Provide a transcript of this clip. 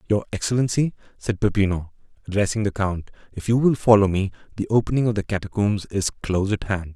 "Your Excellency," said Peppino, addressing the Count, "if you will follow me, the opening of the catacombs is close at hand."